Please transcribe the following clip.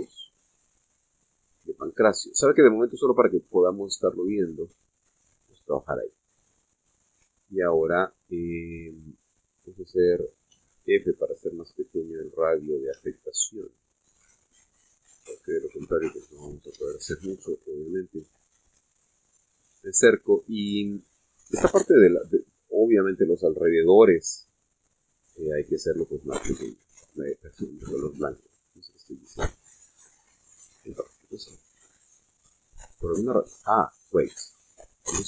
de Pancracio. Sabe que de momento, solo para que podamos estarlo viendo, vamos a trabajar ahí. Y ahora vamos a hacer F para hacer más pequeño el radio de afectación. Porque de lo contrario pues no vamos a poder hacer mucho, obviamente. Me cerco y esta parte obviamente los alrededores hay que hacerlo pues más pequeño. De los blancos. No sé qué estoy diciendo. ¿Qué cosa? Por alguna razón. Wait.